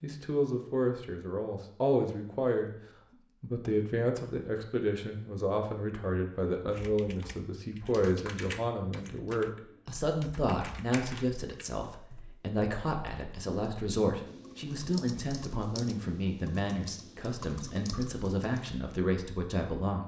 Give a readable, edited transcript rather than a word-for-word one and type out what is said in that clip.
These tools of foresters were almost always required, but the advance of the expedition was often retarded by the unwillingness of the Sepoys and Johanna men to work. A sudden thought now suggested itself, and I caught at it as a last resort. She was still intent upon learning from me the manners, customs, and principles of action of the race to which I belonged.